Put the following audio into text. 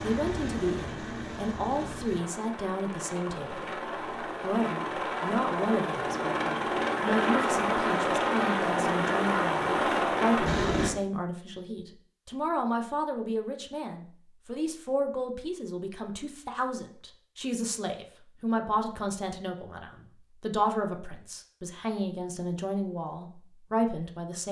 He went into the inn, and all three sat down at the same table. However, not one of them was welcome. Magnificent Peach was cleaning things in a dry ground, piping with the same artificial heat. "Tomorrow my father will be a rich man, for these 4 gold pieces will become 2,000. She is a slave, whom I bought at Constantinople, madame. The daughter of a prince, was hanging against an adjoining wall, ripened by the same